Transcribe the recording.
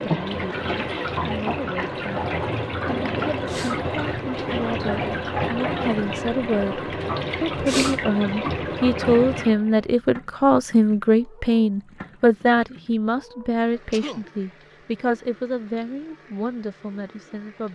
Having said a word, or putting it on, he told him that it would cause him great pain, but that he must bear it patiently, because it was a very wonderful medicine for